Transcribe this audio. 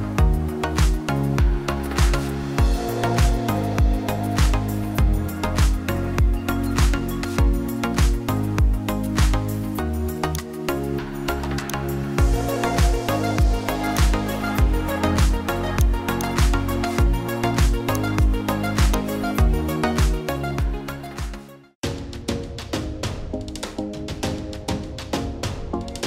(no speech)